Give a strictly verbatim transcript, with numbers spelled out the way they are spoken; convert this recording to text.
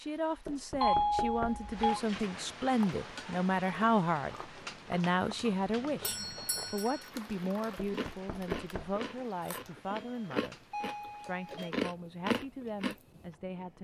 She had often said she wanted to do something splendid, no matter how hard. And now she had her wish. For what could be more beautiful than to devote her life to father and mother, trying to make home as happy to them as they had to